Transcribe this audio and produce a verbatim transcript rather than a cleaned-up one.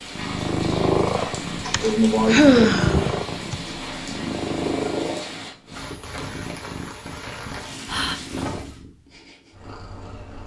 (no speech)